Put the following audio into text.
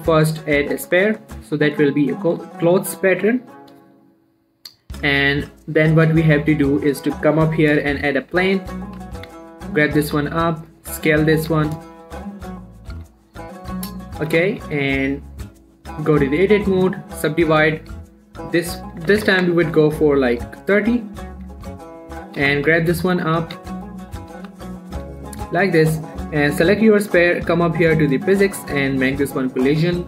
first add a spare, so that will be a clothes pattern. And then what we have to do is to come up here and add a plane. Grab this one up, scale this one, okay, and go to the edit mode, subdivide. This time we would go for like 30, and grab this one up like this, and select your spare, come up here to the physics and make this one collision.